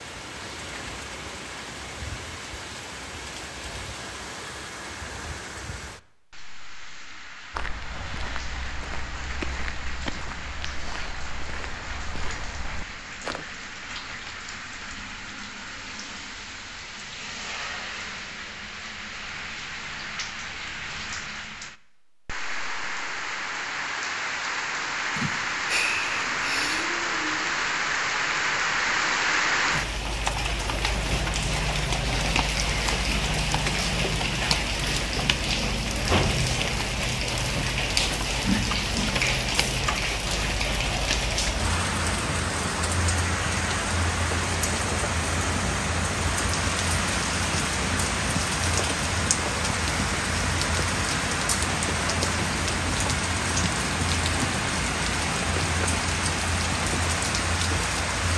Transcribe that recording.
(no speech)